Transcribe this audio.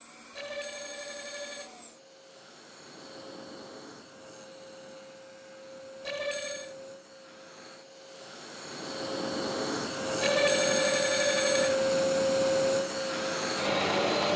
(no speech)